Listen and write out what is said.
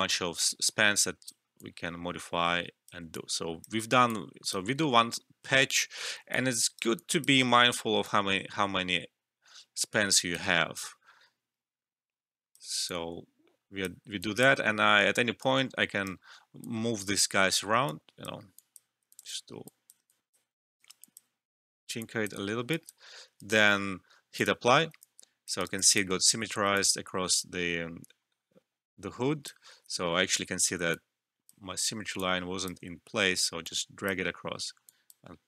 bunch of spans that we can modify and do. So we do one patch, and it's good to be mindful of how many spans you have. So we do that, and at any point I can move these guys around, you know, just to tinker it a little bit, then hit apply. So I can see it got symmetrized across the hood. So I actually can see that my symmetry line wasn't in place, so just drag it across and